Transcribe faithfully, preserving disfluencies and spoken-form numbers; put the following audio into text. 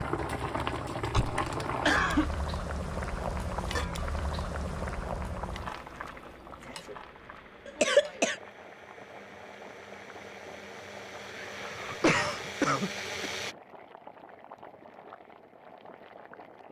(no speech)